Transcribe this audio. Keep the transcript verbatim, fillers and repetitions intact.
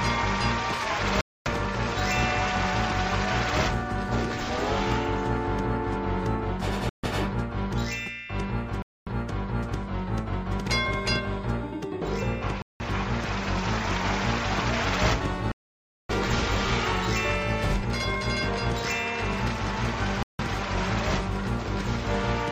(no speech)